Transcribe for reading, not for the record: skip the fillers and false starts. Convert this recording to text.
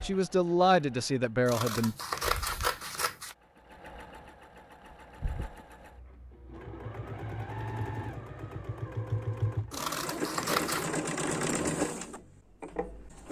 She was delighted to see that Beryl had been...